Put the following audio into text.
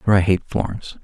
or I hate Florence.